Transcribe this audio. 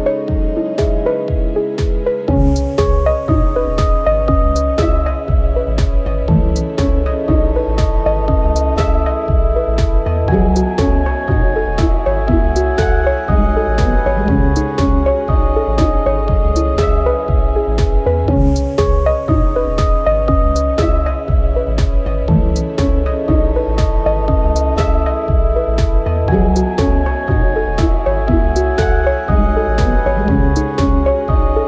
(no speech)